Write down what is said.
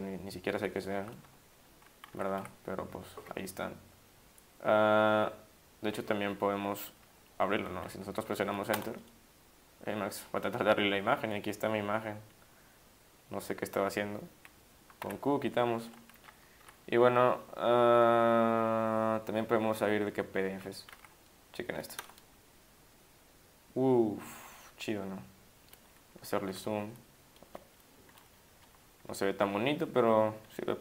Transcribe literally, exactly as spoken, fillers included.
Ni, ni siquiera sé qué sean, ¿verdad? Pero pues ahí están. Uh, de hecho también podemos abrirlo, ¿no? Si nosotros presionamos Enter, Emacs va a tratar de abrir la imagen y aquí está mi imagen. No sé qué estaba haciendo. Con Q quitamos. Y bueno, uh, también podemos abrir de qué P D Fs. Chequen esto. Uff, chido, ¿no? Hacerle zoom. No se ve tan bonito, pero sirve